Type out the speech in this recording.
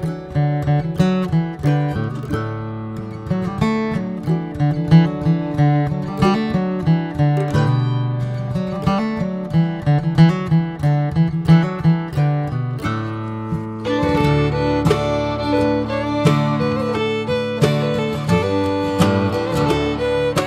(no speech)